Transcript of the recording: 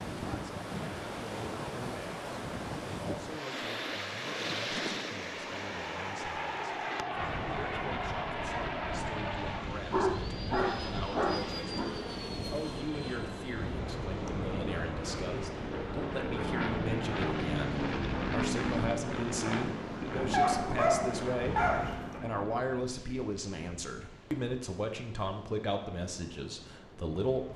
And our wireless appeal isn't answered. 2 minutes of watching Tom click out the messages. The little